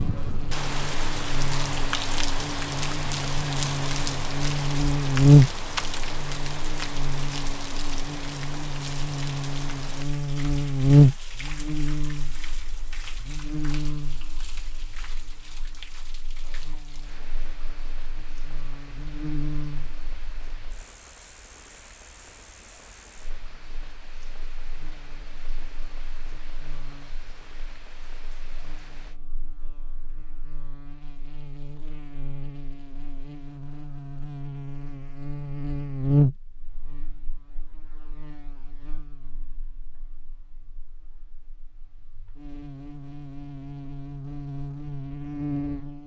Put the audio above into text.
(no speech)